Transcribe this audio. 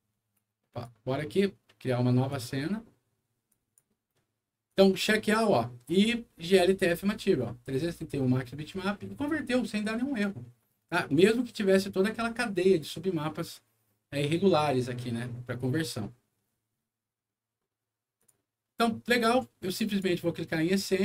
Bora aqui, criar uma nova cena. Então, chequear, ó, e GLTF ativa, ó, 331 max bitmap, e converteu sem dar nenhum erro. Tá? Mesmo que tivesse toda aquela cadeia de submapas irregulares aqui, né, para conversão. Então, legal, eu simplesmente vou clicar em Essência.